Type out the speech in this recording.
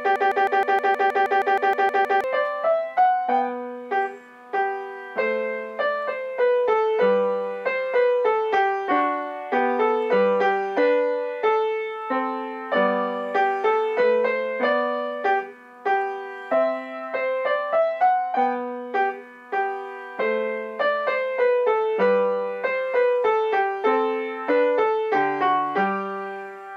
(no speech)